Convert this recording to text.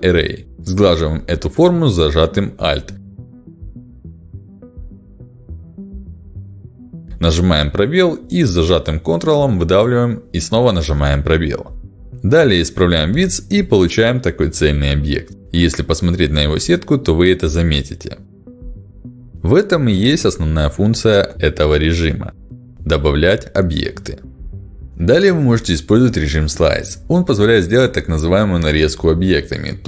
Array. Сглаживаем эту форму с зажатым Alt. Нажимаем пробел и с зажатым Ctrl выдавливаем и снова нажимаем пробел. Далее исправляем width и получаем такой цельный объект. Если посмотреть на его сетку, то вы это заметите. В этом и есть основная функция этого режима. Добавлять объекты. Далее вы можете использовать режим Slice. Он позволяет сделать так называемую нарезку объектами.